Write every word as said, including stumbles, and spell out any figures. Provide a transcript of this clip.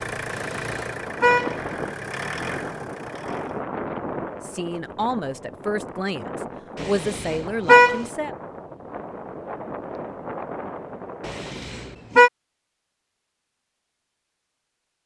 Seen almost at first glance, was a sailor like himself.